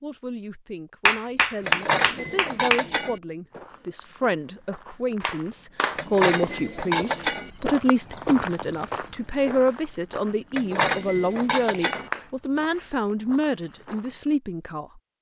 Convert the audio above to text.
What will you think when I tell you that this very twaddling, this friend, acquaintance, call him what you please, but at least intimate enough to pay her a visit on the eve of a long journey, was the man found murdered in the sleeping car?